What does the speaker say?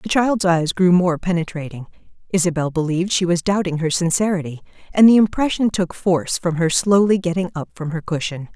The child's eyes grew more penetrating. Isabel believed she was doubting her sincerity, and the impression took force from her slowly getting up from her cushion.